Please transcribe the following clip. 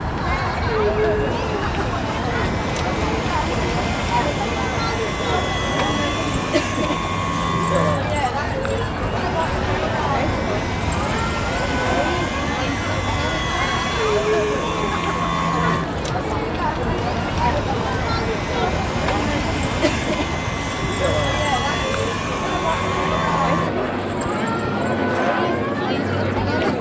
(no speech)